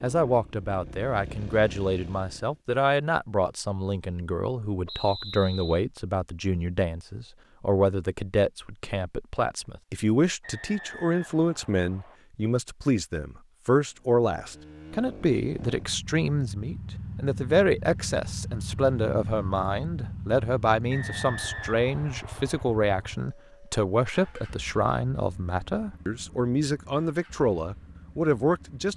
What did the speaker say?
As I walked about there, I congratulated myself that I had not brought some Lincoln girl who would talk during the waits about the junior dances, or whether the cadets would camp at Plattsmouth. If you wish to teach or influence men, you must please them, first or last. Can it be that extremes meet, and that the very excess and splendor of her mind led her by means of some strange physical reaction to worship at the shrine of matter? Or music on the Victrola would have worked just